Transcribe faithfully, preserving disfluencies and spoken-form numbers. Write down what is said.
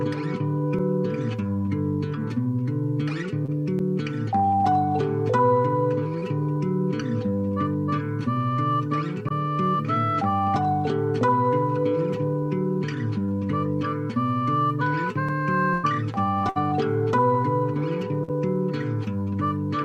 (no speech)